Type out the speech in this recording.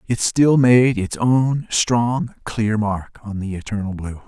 it still made its own strong, clear mark on the eternal blue.